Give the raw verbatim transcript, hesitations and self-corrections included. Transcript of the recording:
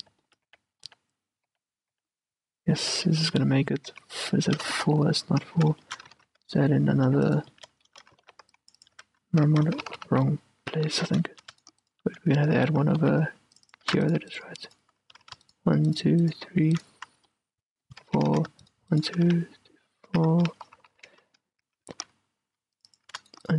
Yes, this is gonna make it. Is it full? It's not full. Let's add in another marmoset. Wrong place, I think. But we're gonna have to add one over here. That is right. One, two, three, four. One, two, three, four.